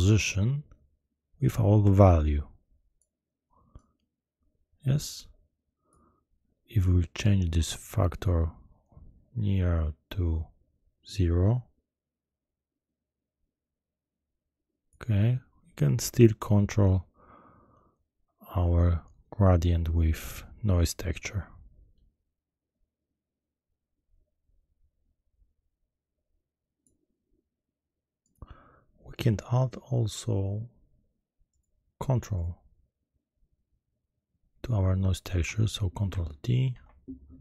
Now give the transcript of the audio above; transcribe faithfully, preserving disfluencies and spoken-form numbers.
position with our value. Yes, if we change this factor near to zero, okay, we can still control our gradient with noise texture. We can add also control to our noise texture, so control D,